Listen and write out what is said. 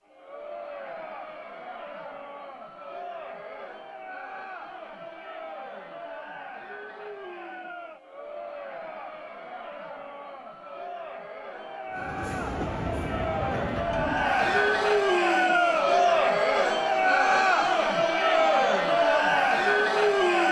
(no speech)